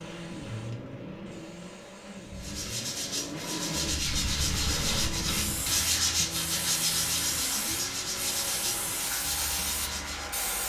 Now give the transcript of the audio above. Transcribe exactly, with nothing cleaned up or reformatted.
(no speech)